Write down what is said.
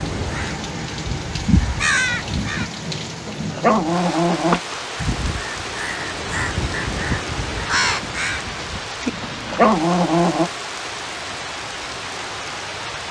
(no speech)